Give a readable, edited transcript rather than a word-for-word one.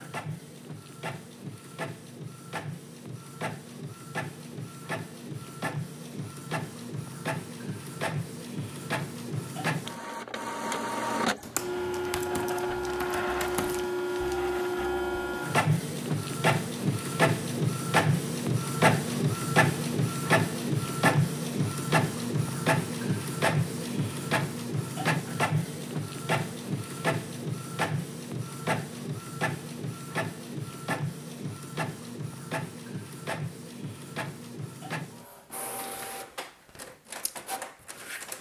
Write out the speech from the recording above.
(no speech)